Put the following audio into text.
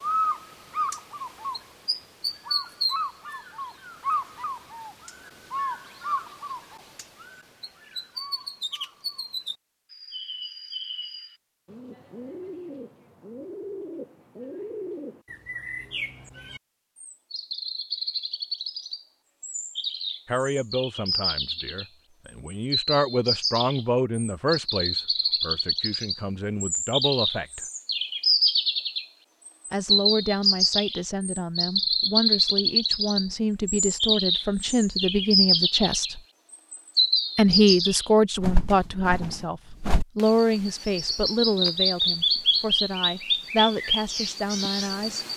Carry a bill sometimes, dear. And when you start with a strong vote in the first place, persecution comes in with double effect. As lower down my sight descended on them, wondrously each one seemed to be distorted from chin to the beginning of the chest. And he, the scourged one, thought to hide himself, lowering his face, but little it availed him. For said I, Thou that castest down thine eyes,